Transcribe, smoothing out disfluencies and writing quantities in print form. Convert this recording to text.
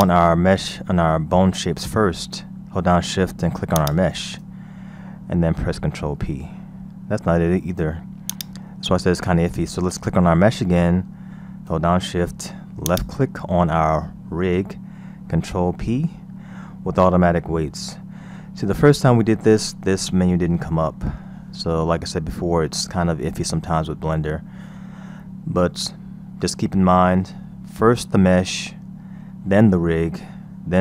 on our mesh, on our bone shapes first, hold down Shift and click on our mesh, and then press Control P. That's not it either. That's why I said it's kind of iffy. So let's click on our mesh again, hold down Shift, left click on our rig, Control P with automatic weights. See, the first time we did this, this menu didn't come up. So like I said before, it's kind of iffy sometimes with Blender. But just keep in mind, first the mesh, then the rig,